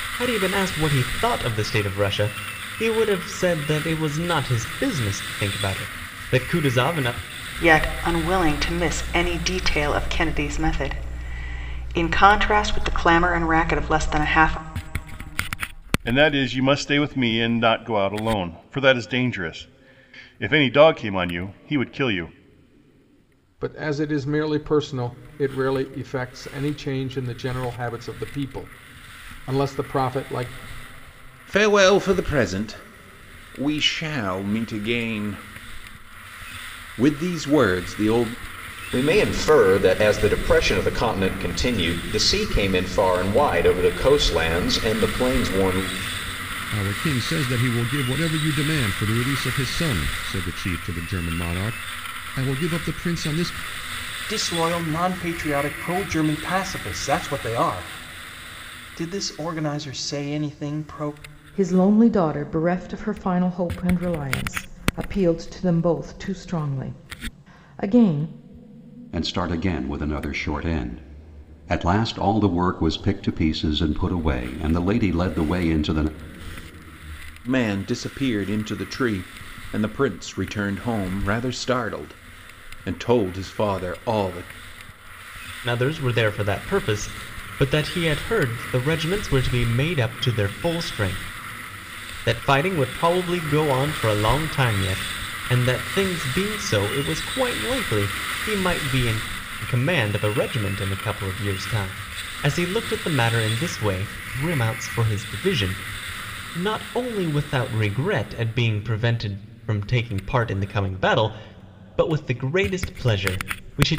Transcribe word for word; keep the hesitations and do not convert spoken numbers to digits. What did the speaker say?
Had he been asked what he thought of the state of Russia, he would have said that it was not his business to think about it, that Kutuzov, yet unwilling to miss any detail of Kennedy's method. In contrast with the clamor and racket of less than a half hour. And that is, you must stay with me and not go out alone, for that is dangerous. If any dog came on you, he would kill you. But as it is merely personal, it rarely effects any change in the general habits of the people, unless the prophet, like... Farewell for the present. We shall meet again. With these words, the old... We may infer that as the depression of the continent continued, the sea came in far and wide over the coastlands and the plains-worn... Our king says that he will give whatever you demand for the release of his son, said the chief to the German monarch. I will give up the prince on this... Disloyal, non-patriotic, pro-German pacifists, that's what they are. Did this organizer say anything pro... His lonely daughter, bereft of her final hope and reliance, appealed to them both too strongly. Again... And start again with another short end. At last all the work was picked to pieces and put away, and the lady led the way into the... Man disappeared into the tree, and the prince returned home rather startled, and told his father all that... Others were there for that purpose, but that he had heard the regiments were to be made up to their full strength, that fighting would probably go on for a long time yet, and that things being so, it was quite likely he might be in command of a regiment in a couple of years' time. As he looked at the matter in this way, Grimouts for his division, not only without regret at being prevented from taking part in the coming battle, but with the greatest pleasure, we should